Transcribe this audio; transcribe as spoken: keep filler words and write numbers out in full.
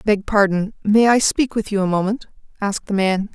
"Beg pardon, may I speak with you a moment?" asked the man.